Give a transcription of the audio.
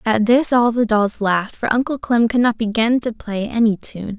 At this all the dolls laughed, for Uncle Clem could not begin to play any tune.